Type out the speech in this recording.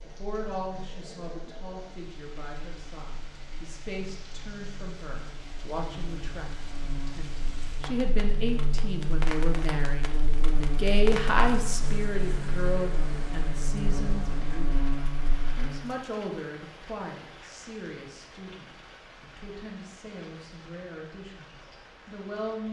Before it all, she saw the tall figure by her side, his face turned from her, watching the traffic intently. She had been 18 when they were married, a gay, high-spirited girl and a seasoned youth. He was much older and a quiet, serious student, to attend a sale of some rare editions, and a well